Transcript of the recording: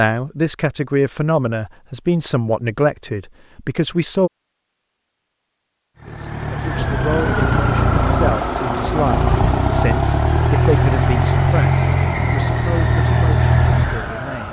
Now, this category of phenomena has been somewhat neglected because we saw at which the role of emotion itself seems slight, since, if they could have been suppressed, it was supposed that emotion would still remain.